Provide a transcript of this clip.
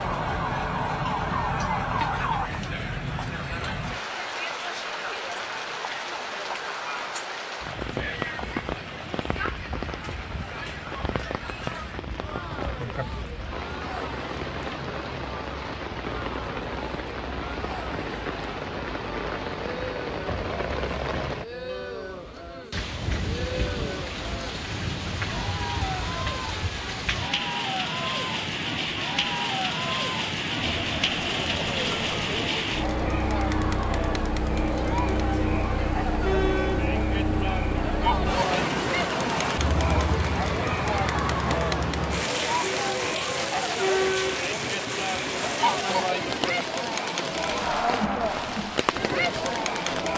(no speech)